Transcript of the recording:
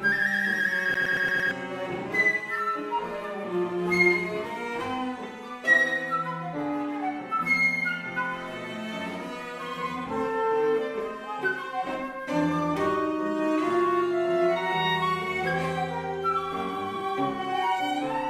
(no speech)